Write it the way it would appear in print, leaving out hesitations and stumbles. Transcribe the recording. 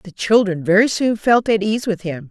The children very soon felt at ease with him.